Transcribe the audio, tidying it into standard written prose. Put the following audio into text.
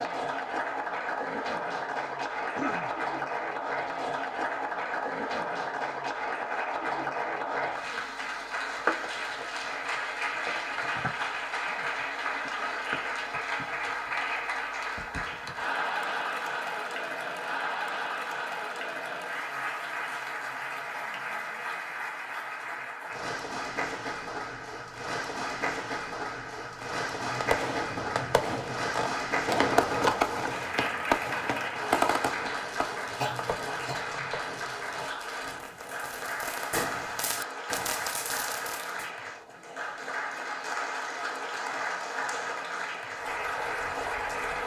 (no speech)